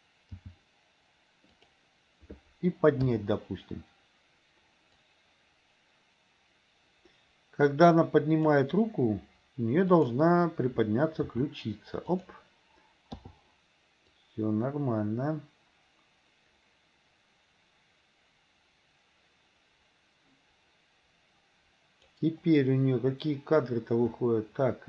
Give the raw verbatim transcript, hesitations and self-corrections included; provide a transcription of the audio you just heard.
И поднять, допустим. Когда она поднимает руку, у нее должна приподняться ключица. Оп. Все нормально. Теперь у нее какие кадры-то выходят? Так,